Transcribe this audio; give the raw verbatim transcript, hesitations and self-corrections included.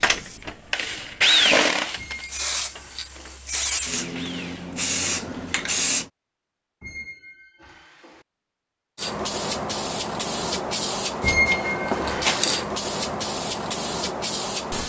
(no speech)